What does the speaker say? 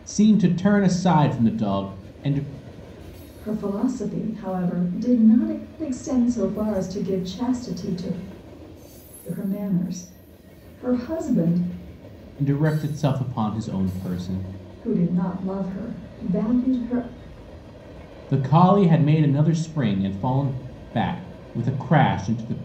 seemed to turn aside from the dog and... Her philosophy, however, did not extend so far as to give chastity to her manners. Her husband... and direct itself upon his own person. Who did not love her, valued her... The collie had made another spring and fallen back with a crash into the